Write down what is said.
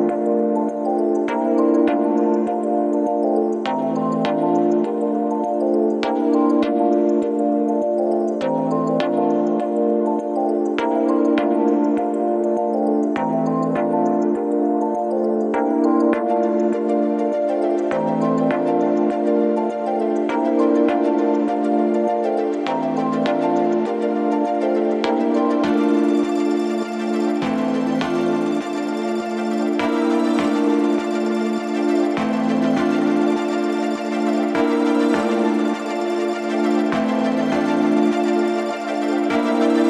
(no speech)